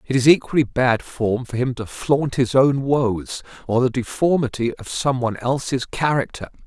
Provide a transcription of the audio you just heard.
It is equally bad form for him to flaunt his own woes, or the deformity of someone else's character.